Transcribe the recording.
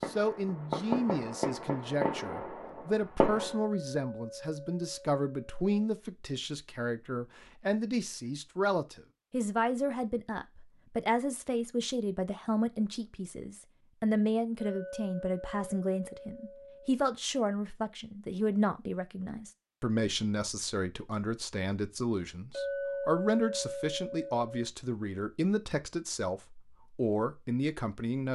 So ingenious is conjecture that a personal resemblance has been discovered between the fictitious character and the deceased relative. His visor had been up, but as his face was shaded by the helmet and cheek pieces, and the man could have obtained but a passing glance at him, he felt sure on reflection that he would not be recognized. Information necessary to understand its allusions are rendered sufficiently obvious to the reader in the text itself or in the accompanying notes.